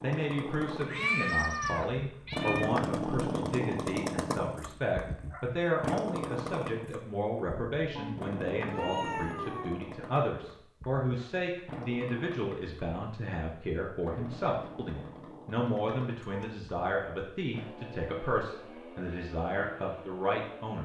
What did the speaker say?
They may be proofs of honest folly, or want of personal dignity and self-respect, but they are only a subject of moral reprobation when they involve a breach of duty to others, for whose sake the individual is bound to have care for himself, no more than between the desire of a thief to take a purse and the desire of the right owner.